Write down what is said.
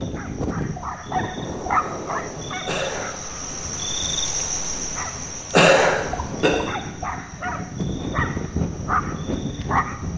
(no speech)